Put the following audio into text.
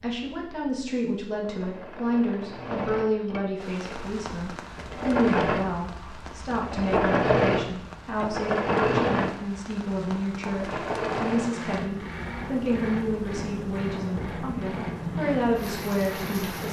As she went down the street which led to it, Blinders, a burly, ruddy-faced policeman, who knew her well, stopped to make an observation. House of the porch and the steeple of the near church, and Mrs. Kebby, thinking her newly received wages in her pocket, hurried out of the square to